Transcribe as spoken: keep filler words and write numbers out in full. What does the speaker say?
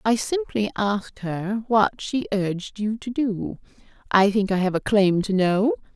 I simply asked her what she urged you to do. I think I have a claim to know.